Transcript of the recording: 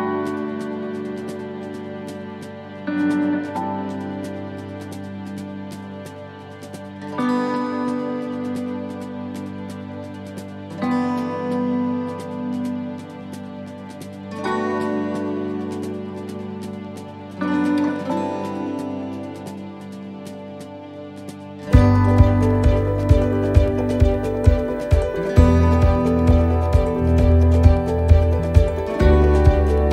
(no speech)